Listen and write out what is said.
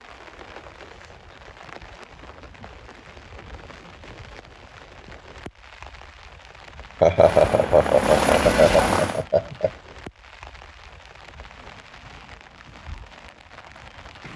(no speech)